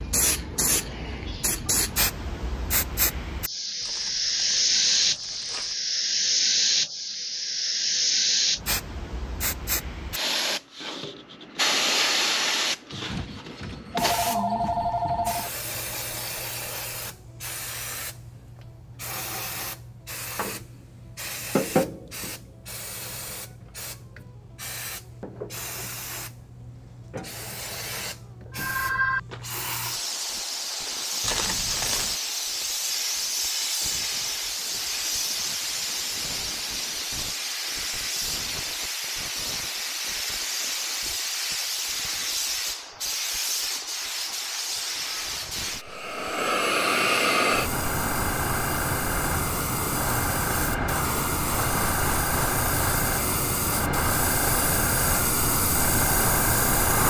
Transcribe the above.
(no speech)